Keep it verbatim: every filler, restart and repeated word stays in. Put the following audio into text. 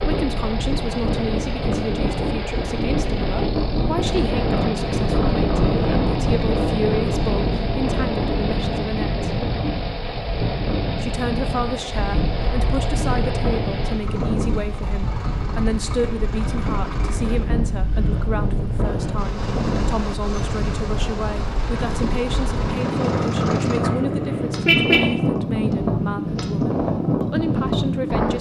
Wickham's conscience was not uneasy because he had used a few tricks against Oliver. Why should he hate that unsuccessful painter, a pitiable, furious bull, entangled in the meshes of a net? She turned her father's chair and pushed aside the table to make an easy way for him, and then stood with a beating heart to see him enter and look around for the first time. Tom was almost ready to rush away, with that impatience of painful emotion which makes one of the differences between youth and maiden, man and woman. Unimpassioned revengers